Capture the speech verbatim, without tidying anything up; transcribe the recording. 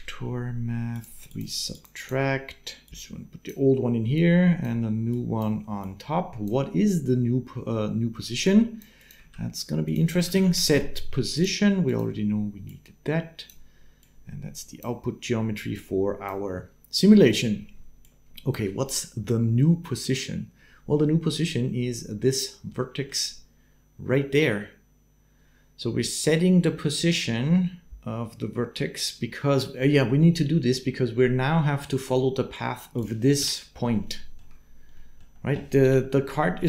Vector math, we subtract. Just want to put the old one in here and a new one on top. What is the new uh, new position? That's going to be interesting. Set position, we already know we need that. And that's the output geometry for our simulation. Okay, what's the new position? Well, the new position is this vertex right there. So we're setting the position of the vertex because, uh, yeah, we need to do this because we now have to follow the path of this point, right? The, the cart is